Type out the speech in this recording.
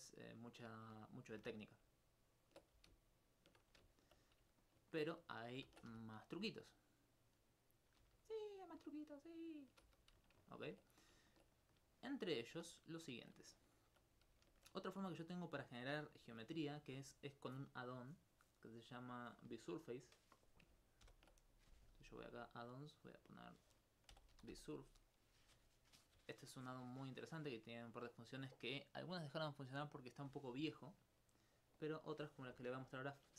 mucho de técnica. Pero hay más truquitos. Sí, hay más truquitos, sí. Ok. Entre ellos, los siguientes. Otra forma que yo tengo para generar geometría, que es con un add-on, que se llama Vsurface. Yo voy acá, add-ons, voy a poner Vsurf. Este es un add-on muy interesante que tiene un par de funciones que algunas dejaron de funcionar porque está un poco viejo, pero otras, como la que le voy a mostrar ahora,